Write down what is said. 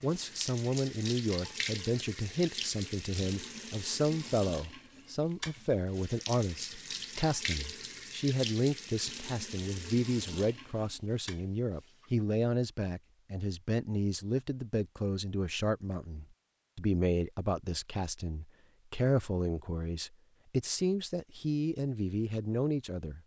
Once some woman in New York had ventured to hint something to him of some affair with an artist, Taston. She had linked this Taston with V.V.'s Red Cross nursing in Europe. He lay on his back, and his bent knees lifted the bedclothes into a sharp mountain. To be made about this Taston. Careful inquiries. It seems that he and V.V. had known each other.